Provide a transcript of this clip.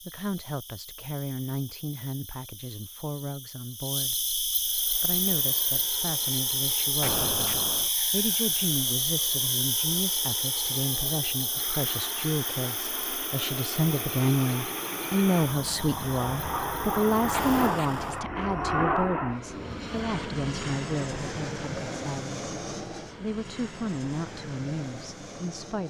The Count helped us to carry our 19 hand packages and 4 rugs on board, but I noticed that, fascinated as she was with them, Lady Georgina resisted his ingenious efforts to gain possession of the precious jewel case as she descended the gangway. I know how sweet you are, but the last thing I want is to add to your burdens. I laughed against my will at her uncle Sally. They were too funny not to amuse, in spite